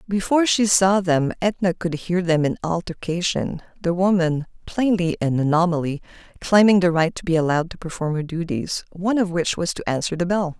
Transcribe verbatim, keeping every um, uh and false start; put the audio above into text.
Before she saw them, Edna could hear them in altercation, the woman, plainly an anomaly, claiming the right to be allowed to perform her duties, one of which was to answer the bell.